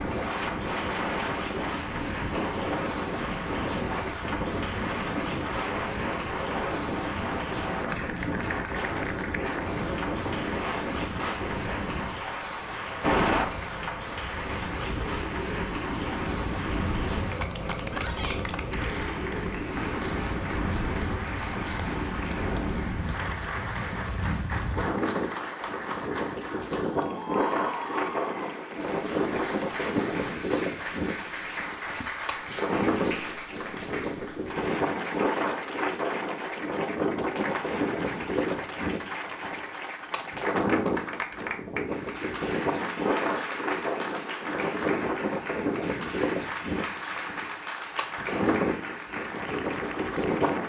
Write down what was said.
(no speech)